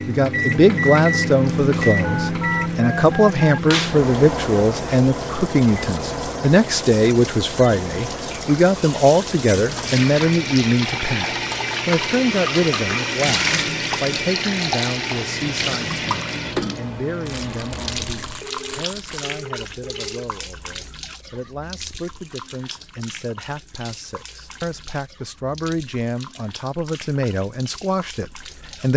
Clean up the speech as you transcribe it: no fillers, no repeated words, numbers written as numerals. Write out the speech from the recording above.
We got a big Gladstone for the clothes, and a couple of hampers for the victuals and the cooking utensils. The next day, which was Friday, we got them all together and met in the evening to pack. My friend got rid of them at last by taking them down to a seaside town and burying them on the beach. Harris and I had a bit of a row over it, but at last split the difference and said 6:30. Harris packed the strawberry jam on top of a tomato and squashed it, and